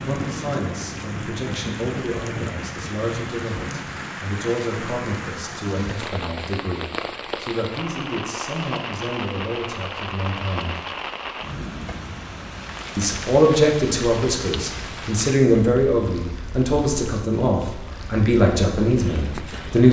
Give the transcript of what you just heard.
Quantum science and projection over the universe is largely developed, and the jaws are cognitive to an exponent degree, so that these idiots somewhat resemble the lower types of mankind. These all objected to our whiskers, considering them very ugly, and told us to cut them off and be like Japanese men. The new